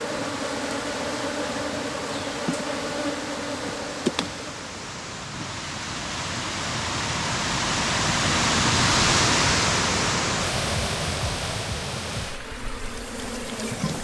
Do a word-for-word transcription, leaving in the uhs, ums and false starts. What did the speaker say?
(no speech)